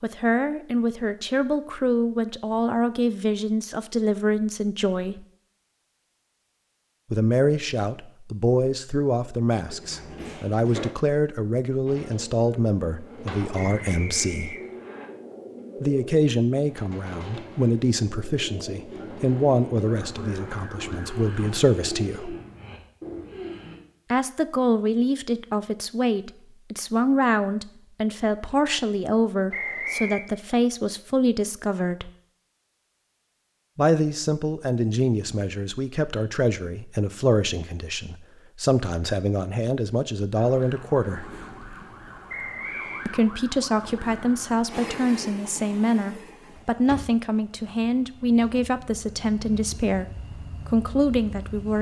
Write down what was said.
With her and with her cheerful crew went all our gay visions of deliverance and joy. With a merry shout, the boys threw off their masks, and I was declared a regularly installed member of the RMC. The occasion may come round when a decent proficiency in one or the rest of these accomplishments will be of service to you. As the gull relieved it of its weight, it swung round and fell partially over, so that the face was fully discovered. By these simple and ingenious measures, we kept our treasury in a flourishing condition, sometimes having on hand as much as $1.25. Dirk and Peters occupied themselves by turns in the same manner, but nothing coming to hand, we now gave up this attempt in despair, concluding that we were